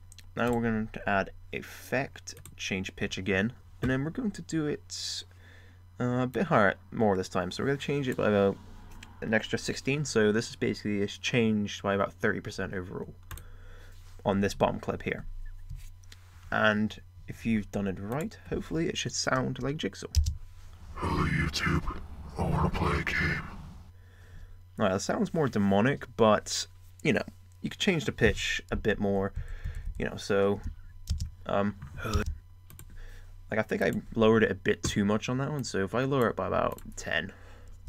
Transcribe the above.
Now we're going to add effect, change pitch again, and then we're going to do it a bit more this time. So we're going to change it by about an extra 16. So this is basically changed by about 30% overall on this bottom clip here. And if you've done it right, hopefully it should sound like Jigsaw. Hello YouTube, I want to play a game. Alright, that sounds more demonic, but you know, you could change the pitch a bit more. You know, so, like I think I lowered it a bit too much on that one, so if I lower it by about 10,